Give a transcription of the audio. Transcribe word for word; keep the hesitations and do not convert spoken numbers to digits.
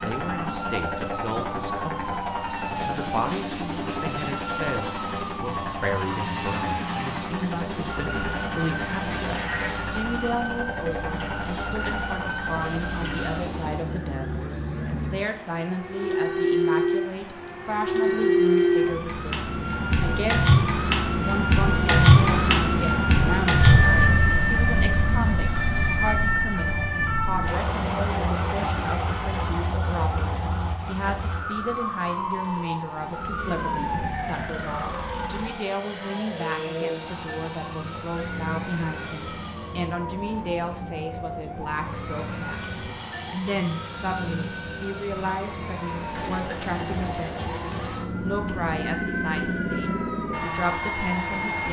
They were in a state of dull discomfort, for the bodies from which they had exhaled were buried and burned, and it seemed that it had been really happy. Jimmie Dale moved over and stood in front of Carly on the other side of the desk, and stared silently at the immaculate, fashionably groomed figure before him. I guess he was one front person getting around his eye. He was an ex-convict, a hardened criminal, caught red-handed with a portion of the proceeds of robbery. He had succeeded in hiding the remainder of it too cleverly, that was all. Jimmie Dale was leaning back against the door that was closed now behind him, and on Jimmie Dale's face was a black silk mask. And then, suddenly, he realized that he was attracting attention. No cry as he signed his name. He dropped the pen from his